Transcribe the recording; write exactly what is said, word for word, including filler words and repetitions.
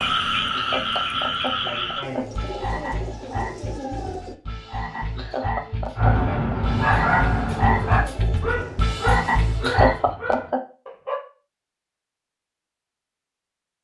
(no speech)